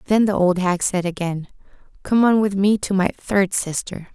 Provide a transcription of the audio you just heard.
Then the old hag said again, "Come on with me to my third sister."